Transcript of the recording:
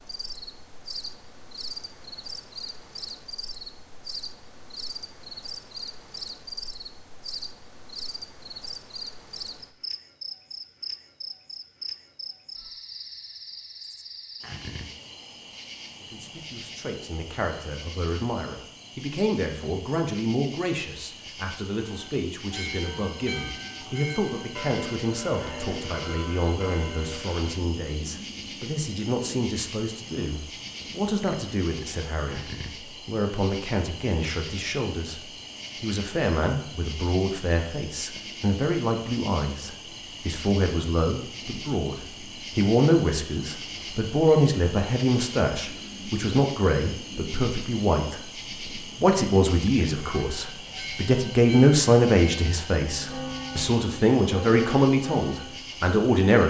Conspicuous trait in the character of her admirer. He became, therefore, gradually more gracious. After the little speech which has been above given, he had thought that the Count would himself have talked about Lady Ongar and those Florentine days, but this he did not seem disposed to do. "What has that to do with it?" said Harry. Whereupon the Count again shrugged his shoulders. He was a fair man, with a broad fair face, and very light blue eyes. His forehead was low, but broad. He wore no whiskers, but bore on his lip a heavy moustache, which was not grey, but perfectly white. White it was with years, of course, but yet it gave no sign of age to his face, the sort of thing which are very commonly told, and are ordinarily